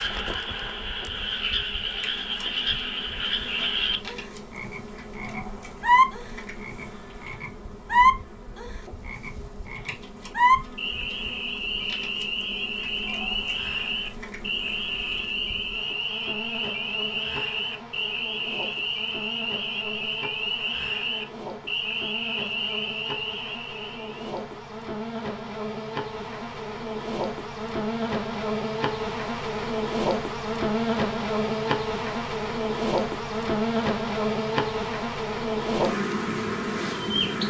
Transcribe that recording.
(no speech)